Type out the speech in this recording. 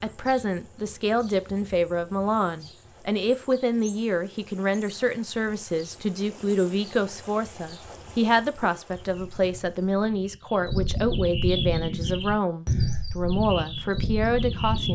At present the scale dipped in favour of Milan, and if within the year he could render certain services to Duke Ludovico Sforza, he had the prospect of a place at the Milanese court which outweighed the advantages of Rome. Romola, for Piero di Cosimo,